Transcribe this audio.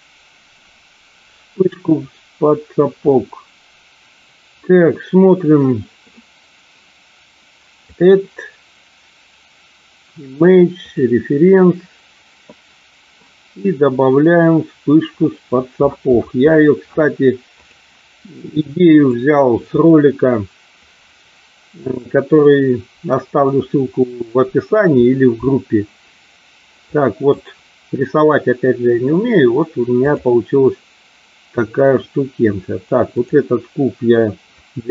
Пытку под сапог. Так, смотрим. Add Image, референс. И добавляем вспышку под сапог. Я ее, кстати, идею взял с ролика, который оставлю ссылку в описании или в группе. Так, вот рисовать опять же я не умею. Вот у меня получилась такая штукенция. Так, вот этот куб я